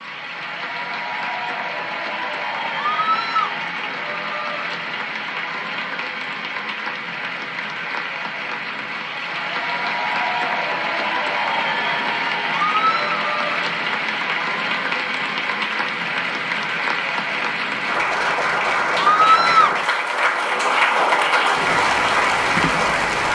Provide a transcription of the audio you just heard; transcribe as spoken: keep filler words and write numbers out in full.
(no speech)